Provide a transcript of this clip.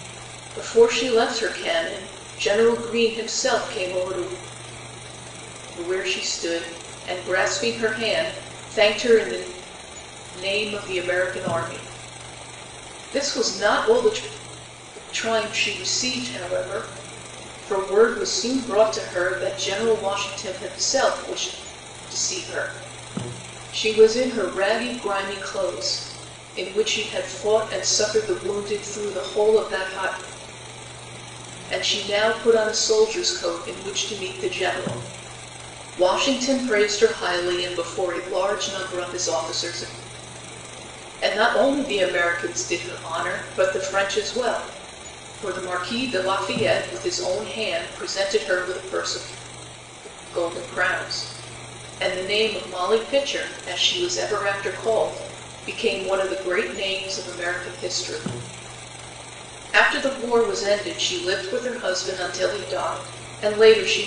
Before she left her cannon, General Greene himself came over to where she stood and, grasping her hand, thanked her in the name of the American Army. This was not all the triumph she received, however, for word was soon brought to her that General Washington himself wished to see her. She was in her ragged, grimy clothes, in which she had fought and succored the wounded through the whole of that hot, and she now put on a soldier's coat in which to meet the general. Washington praised her highly and before a large number of his officers, and not only the Americans did her honor, but the French as well, for the Marquis de Lafayette with his own hand presented her with a purse of golden crowns, and the name of Molly Pitcher, as she was ever after called, became one of the great names of American history. After the war was ended, she lived with her husband until he died, and later she